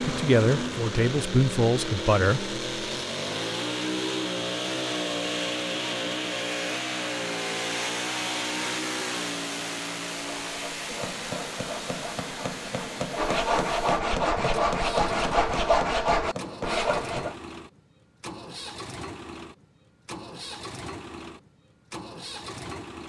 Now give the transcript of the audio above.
Put together 4 tablespoonfuls of butter.